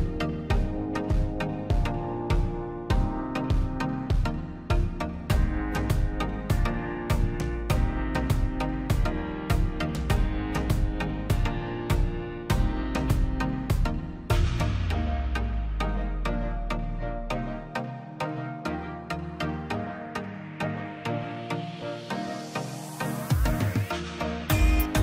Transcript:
(no speech)